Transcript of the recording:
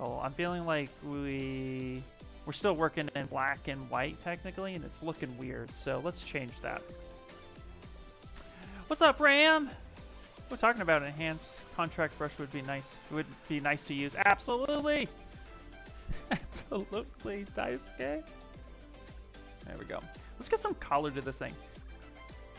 So I'm feeling like we're still working in black and white technically, and it's looking weird. So let's change that. What's up, Ram? We're talking about an enhanced contract brush would be nice. It would be nice to use. Absolutely. Absolutely, Daisuke. There we go. Let's get some color to this thing.